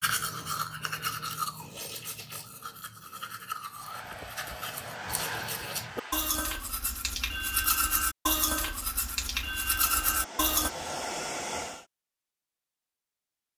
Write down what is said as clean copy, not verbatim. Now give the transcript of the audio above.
(no speech)